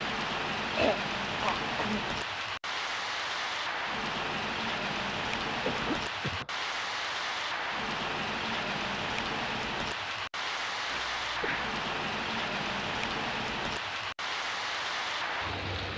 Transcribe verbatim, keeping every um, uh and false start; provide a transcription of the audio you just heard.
(no speech)